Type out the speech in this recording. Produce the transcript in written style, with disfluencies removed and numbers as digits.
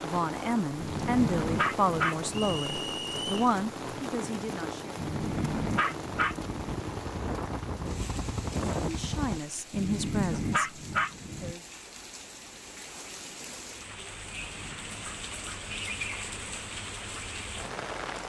Von Ammon and Billy followed more slowly. The one, because he did not share shyness in his presence.